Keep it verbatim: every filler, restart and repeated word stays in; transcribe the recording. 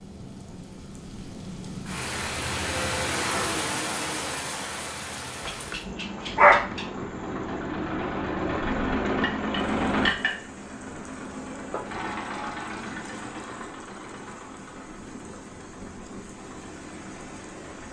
(no speech)